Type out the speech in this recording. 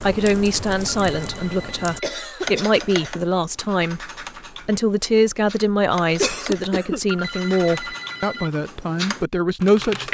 I could only stand silent and look at her, it might be for the last time, until the tears gathered in my eyes so that I could see nothing more. Out by that time, but there was no such